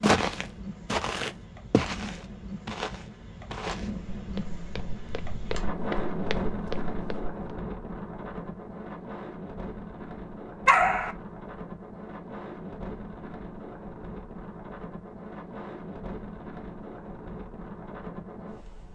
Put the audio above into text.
(no speech)